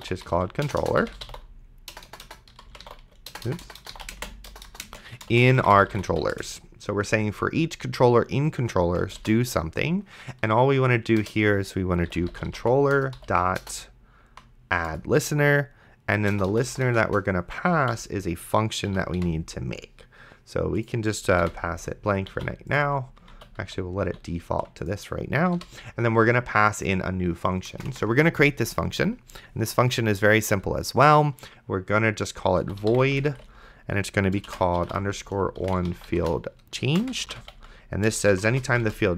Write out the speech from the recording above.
which is called controller. Oops. In our controllers. So we're saying for each controller in controllers, do something. And all we want to do here is we want to do controller dot add listener. And then the listener that we're going to pass is a function that we need to make. So we can just pass it blank for right now. Actually, we'll let it default to this right now. And then we're going to pass in a new function. So we're going to create this function. And this function is very simple as well. We're going to just call it void. And it's going to be called _on field changed. And this says anytime the field